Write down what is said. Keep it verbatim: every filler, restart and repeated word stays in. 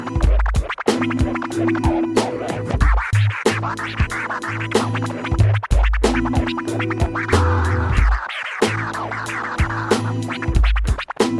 (no speech)